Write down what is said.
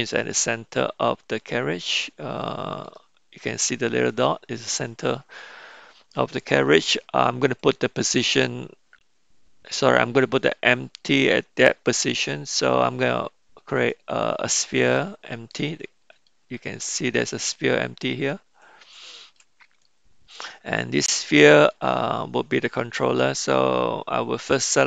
is at the center of the carriage. You can see the little dot is the center of the carriage. I'm going to put the position, I'm going to put the empty at that position. So I'm going to create a sphere empty. You can see there's a sphere empty here. And this sphere will be the controller. So I will first select